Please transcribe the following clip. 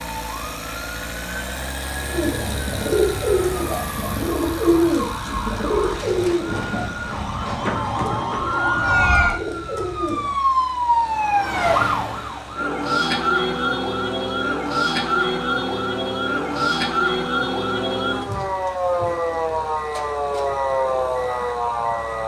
(no speech)